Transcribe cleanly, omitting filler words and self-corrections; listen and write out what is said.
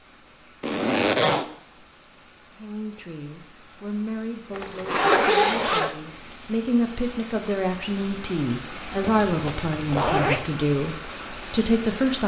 Hanging trees, where merry boatloads of merry parties, making a picnic of their afternoon tea, as our little party intended to do, to take the first